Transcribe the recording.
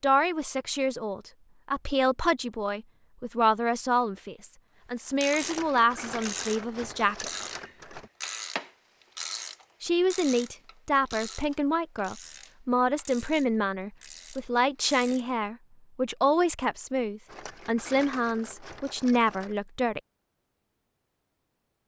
Dari was 6 years old, a pale, pudgy boy with rather a solemn face, and smears of molasses on the sleeve of his jacket. She was a neat, dapper, pink and white girl, modest and prim in manner, with light, shiny hair, which always kept smooth, and slim hands, which never looked dirty.